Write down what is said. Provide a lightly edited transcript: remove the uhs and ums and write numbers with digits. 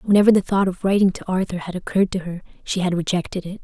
Whenever the thought of writing to Arthur had occurred to her, she had rejected it.